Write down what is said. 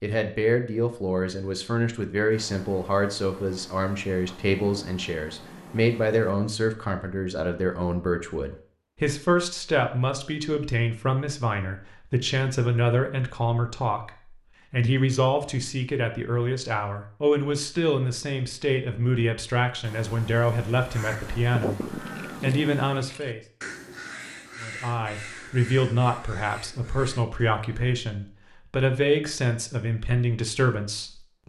It had bare deal floors and was furnished with very simple hard sofas, armchairs, tables, and chairs, made by their own serf carpenters out of their own birch wood. His first step must be to obtain from Miss Viner the chance of another and calmer talk, and he resolved to seek it at the earliest hour. Owen was still in the same state of moody abstraction as when Darrow had left him at the piano, and even Anna's face and eye revealed not, perhaps, a personal preoccupation, but a vague sense of impending disturbance.